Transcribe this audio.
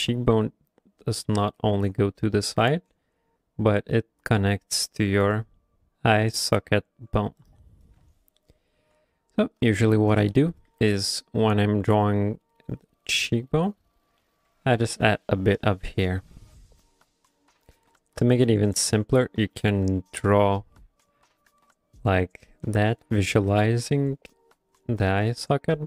cheekbone does not only go to the side, but it connects to your eye socket bone. So usually what I do is when I'm drawing the cheekbone, I just add a bit up here. To make it even simpler, you can draw like that, visualizing the eye socket,